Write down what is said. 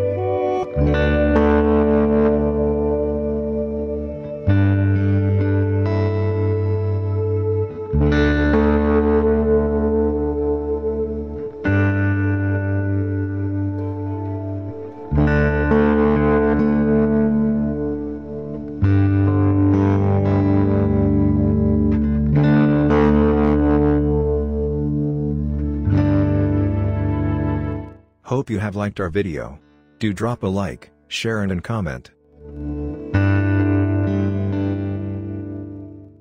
Hope you have liked our video. Do drop a like, share and comment.